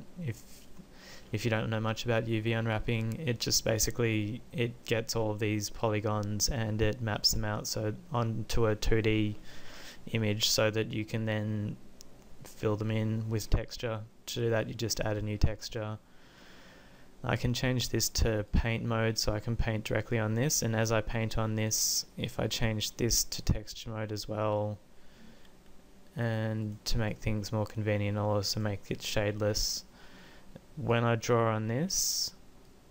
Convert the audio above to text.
if you don't know much about UV unwrapping, it just basically, it gets all of these polygons and it maps them out so onto a 2D image so that you can then fill them in with texture. To do that, you just add a new texture. I can change this to paint mode so I can paint directly on this, and as I paint on this, if I change this to texture mode as well, and to make things more convenient, I'll also make it shadeless. When I draw on this,